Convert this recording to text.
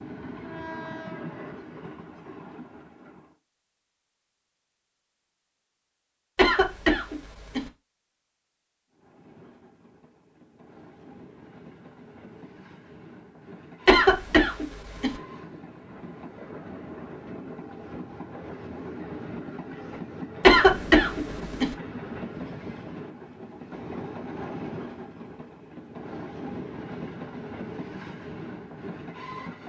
(no speech)